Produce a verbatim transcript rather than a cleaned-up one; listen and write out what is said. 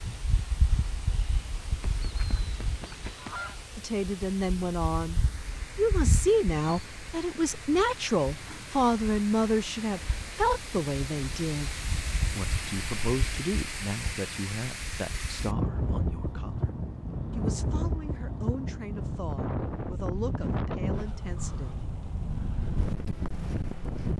And then went on. You must see now that it was natural father and mother should have felt the way they did. What do you propose to do now that you have that star on your collar? He was following her own train of thought with a look of pale intensity.